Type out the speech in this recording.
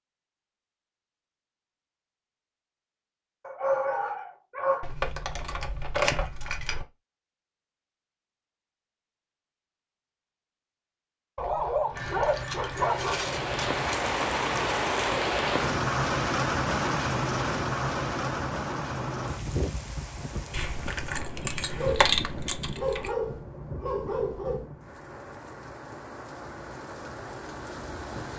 (no speech)